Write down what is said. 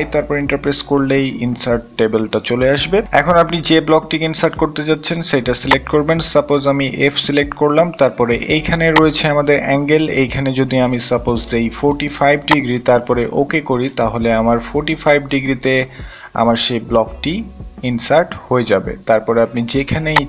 তারপর enter press করলেই insert টেবিলটা চলে আসবে। এখন আপনি যে ব্লকটিকে ইনসার্ট করতে যাচ্ছেন সেটা সিলেক্ট করবেন। সাপোজ আমি F সিলেক্ট করলাম, তারপরে এইখানে রয়েছে আমাদের অ্যাঙ্গেল, এইখানে যদি আমি সাপোজ দেই 45 ডিগ্রি, তারপরে ওকে করি, তাহলে আমার 45 ডিগ্রিতে আমার সেই ব্লকটি ইনসার্ট হয়ে যাবে। তারপরে আপনি যেখানেই